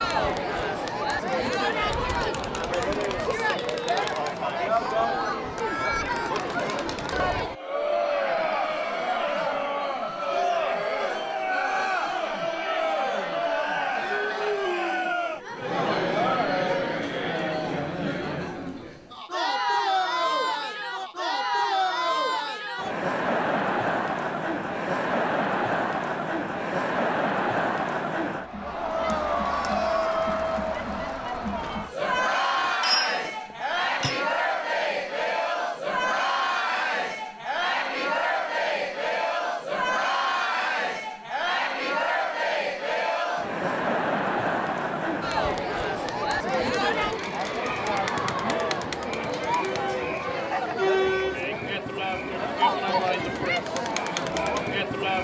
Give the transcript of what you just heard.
Get the loud